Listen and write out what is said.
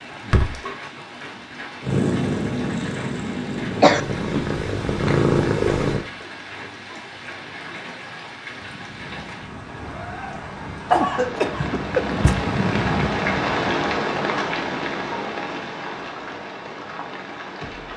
(no speech)